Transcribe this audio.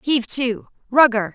Heave 2, Rugger.